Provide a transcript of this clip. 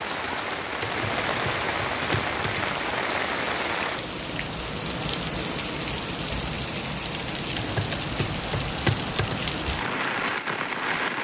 (no speech)